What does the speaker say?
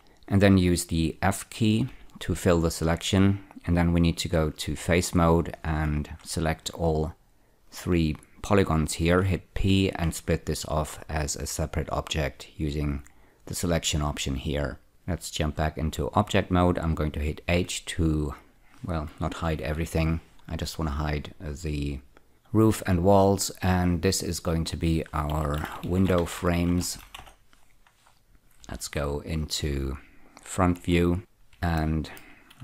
and then use the F key to fill the selection. And then we need to go to face mode and select all 3 polygons here, hit P and split this off as a separate object using the selection option here. Let's jump back into object mode. I'm going to hit H to, well, not hide everything. I just want to hide the roof and walls, and this is going to be our window frames. Let's go into front view, and